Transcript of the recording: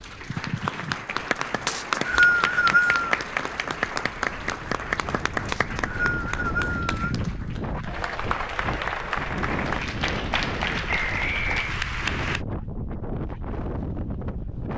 (no speech)